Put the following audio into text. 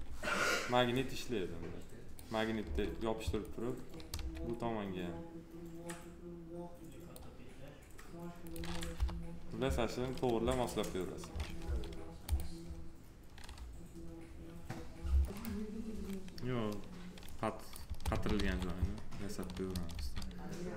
Magnit ishlaydi unda. Magnitni yopishtirib turib, bu tomonga ham. Bunda sashini to'g'rilab moslab qo'yasiz. Yo'q, qatirilgan joyini yasab qo'yamiz.